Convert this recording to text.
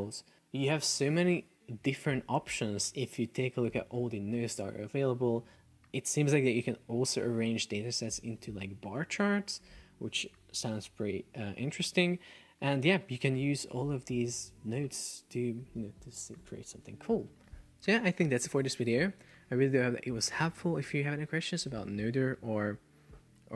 You have so many different options. If you take a look at all the nodes that are available, it seems like that you can also arrange datasets into like bar charts, which sounds pretty interesting. And yeah, you can use all of these nodes to create something cool. So yeah, I think that's it for this video. I really do hope that it was helpful. If you have any questions about Noder or